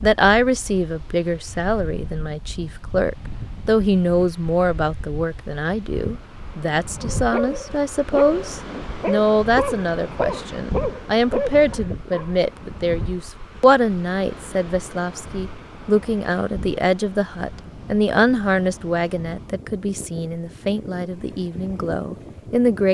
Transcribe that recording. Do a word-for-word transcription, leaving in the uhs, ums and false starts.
that I receive a bigger salary than my chief clerk, though he knows more about the work than I do. That's dishonest, I suppose? No, that's another question. I am prepared to admit that they're useful. What a night, said Veslavsky, looking out at the edge of the hut and the unharnessed wagonette that could be seen in the faint light of the evening glow in the great